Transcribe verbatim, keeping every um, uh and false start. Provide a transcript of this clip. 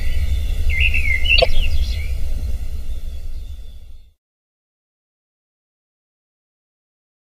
(no speech)